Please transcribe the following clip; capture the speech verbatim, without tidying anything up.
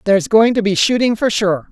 There's going to be shooting for sure.